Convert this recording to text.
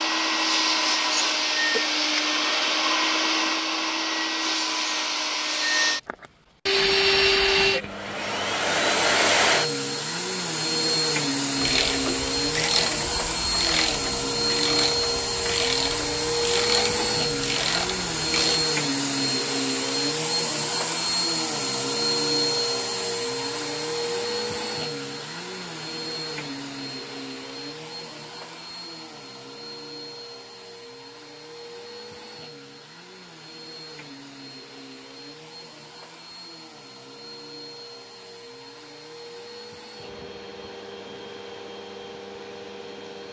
(no speech)